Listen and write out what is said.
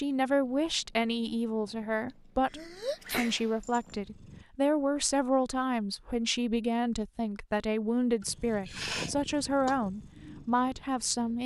She never wished any evil to her, but, and she reflected, there were several times when she began to think that a wounded spirit, such as her own, might have some